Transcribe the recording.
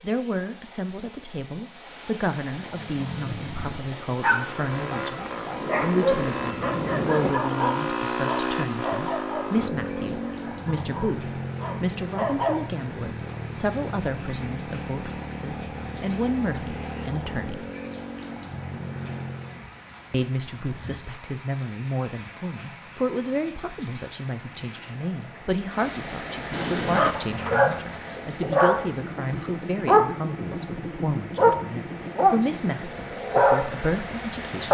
There were assembled at the table the governor of these not improperly called infernal regions, the lieutenant-governor, vulgarly named the first turnkey, Miss Matthews, Mr. Booth, Mr. Robinson the gambler, several other prisoners of both sexes, and one Murphy, an attorney. Made Mr. Booth suspect his memory more than the former, for it was very possible that she might have changed her name, but he hardly thought she could so far have changed her nature as to be guilty of a crime so very incongruous with her former gentle manners. For Miss Matthews had both birth and education